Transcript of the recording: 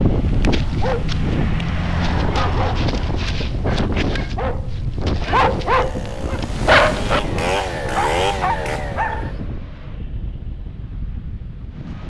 (no speech)